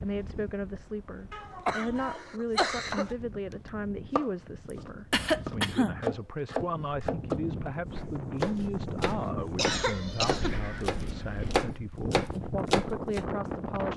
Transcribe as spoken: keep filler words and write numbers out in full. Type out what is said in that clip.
and they had spoken of the sleeper. It had not really struck him vividly at the time that he was the sleeper. Swinburne has oppressed one. I think it is perhaps the gloomiest hour which turns out out of the sad twenty-four. Walking quickly across the polished